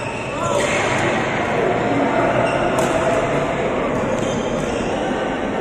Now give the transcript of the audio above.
(no speech)